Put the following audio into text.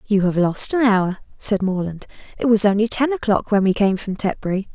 "You have lost an hour," said Morland. "It was only 10 o'clock when we came from Tetbury."